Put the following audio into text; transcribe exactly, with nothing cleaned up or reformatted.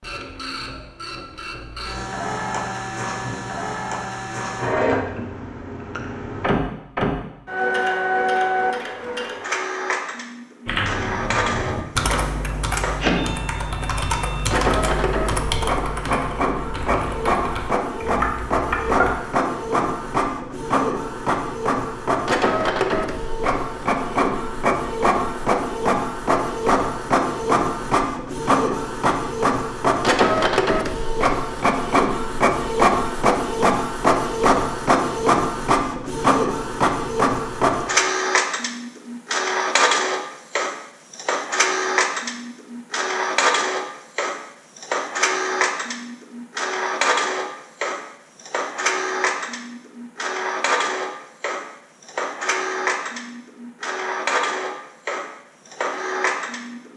(no speech)